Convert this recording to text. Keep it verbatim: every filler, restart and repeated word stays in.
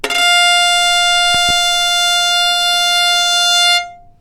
(no speech)